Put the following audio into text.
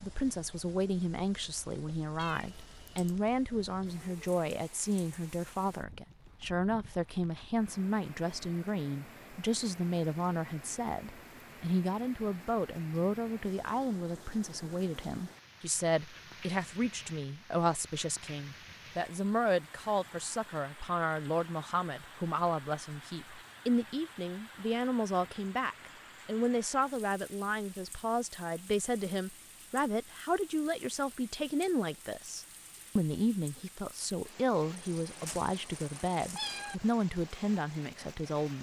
The princess was awaiting him anxiously when he arrived, and ran to his arms in her joy at seeing her dear father again. Sure enough, there came a handsome knight dressed in green, just as the maid of honor had said, and he got into a boat and rowed over to the island where the princess awaited him. He said, "It hath reached me, O auspicious king, that Zumurrud called for succor upon our Lord Mohammed, whom Allah bless and keep." In the evening, the animals all came back, and when they saw the rabbit lying with his paws tied, they said to him, "Rabbit, how did you let yourself be taken in like this?" In the evening, he felt so ill he was obliged to go to bed, with no one to attend on him except his old